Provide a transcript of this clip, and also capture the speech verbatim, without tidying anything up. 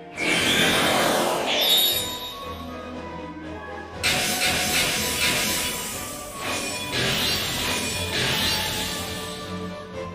(no speech)